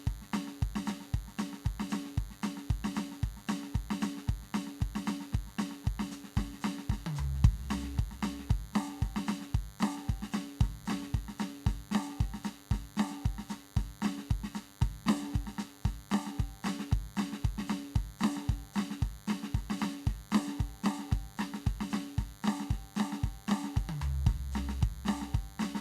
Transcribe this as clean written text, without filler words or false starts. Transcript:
(no speech)